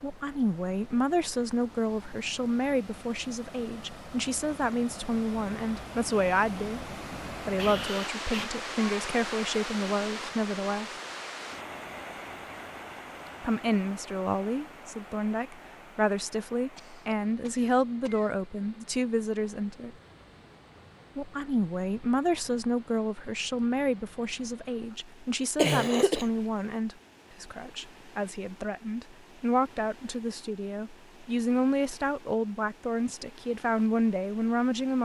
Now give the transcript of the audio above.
Well, anyway, Mother says no girl of hers shall marry before she's of age, and she says that means 21, and that's the way I'd be. But he loved to watch her fingers carefully shaping the words, nevertheless. "Come in, Mr. Lawley," said Thorndyke, rather stiffly, and, as he held the door open, the two visitors entered. "Well, anyway, Mother says no girl of hers shall marry before she's of age, and she says that means 21, and," his crutch, as he had threatened, and walked out into the studio, using only a stout old blackthorn stick he had found one day when rummaging among